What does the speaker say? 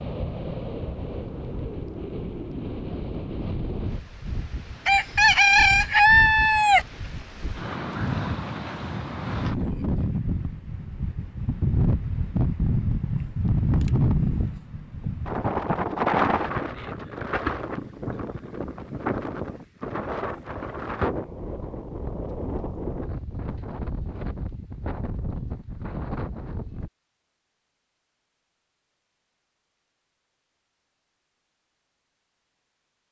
(no speech)